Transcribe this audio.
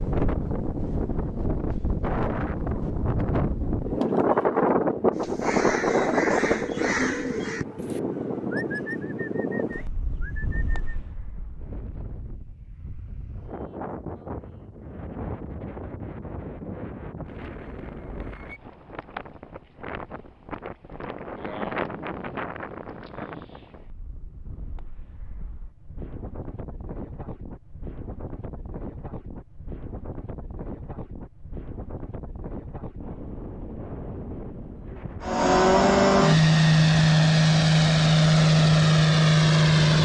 (no speech)